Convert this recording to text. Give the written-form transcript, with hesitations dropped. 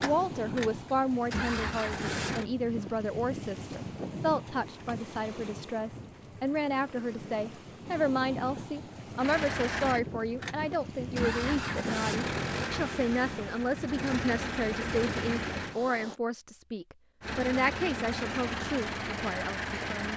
Walter, who was far more tender hearted than either his brother or sister, felt touched by the sight of her distress, and ran after her to say, "Never mind, Elsie, I'm ever so sorry for you, and I don't think you were the least bit naughty. I shall say nothing unless it becomes necessary to save the innocent, or I am forced to speak; but in that case I shall tell the truth," replied Elsie firmly.